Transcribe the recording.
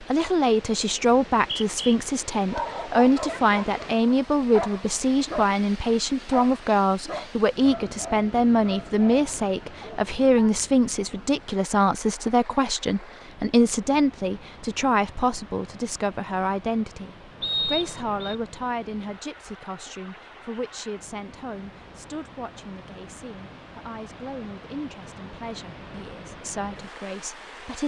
A little later she strolled back to the Sphinx's tent, only to find that amiable Riddle besieged by an impatient throng of girls who were eager to spend their money for the mere sake of hearing the Sphinx's ridiculous answers to their question, and incidentally to try if possible to discover her identity. Grace Harlow, attired in her gypsy costume, for which she had sent home, stood watching the gay scene, her eyes glowing with interest and pleasure. "He is," sighed Grace, "but